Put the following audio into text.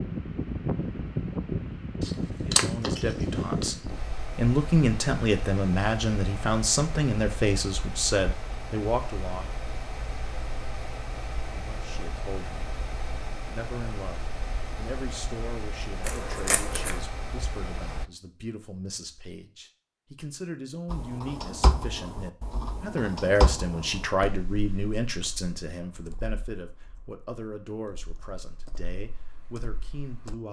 alone his debutantes. In looking intently at them, imagine that he found something in their faces which said, they walked along. She had told him. Never in love. In every store where she had ever traded, she was whispered about as the beautiful Mrs. Page. He considered his own uniqueness sufficient, and it rather embarrassed him when she tried to read new interests into him for the benefit of what other adorers were present. Day, with her keen blue